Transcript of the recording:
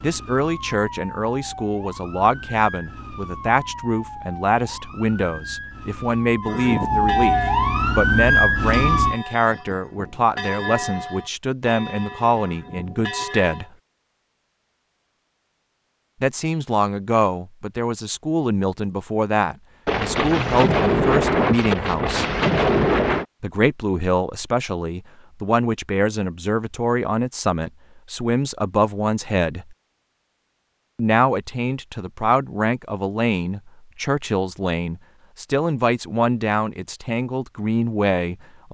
This early church and early school was a log cabin with a thatched roof and latticed windows, if one may believe the relief. But men of brains and character were taught their lessons, which stood them in the colony in good stead. That seems long ago, but there was a school in Milton before that, a school held in the first meeting house. The Great Blue Hill especially, the one which bears an observatory on its summit, swims above one's head. Now attained to the proud rank of a lane, Churchill's Lane, still invites one down its tangled green way,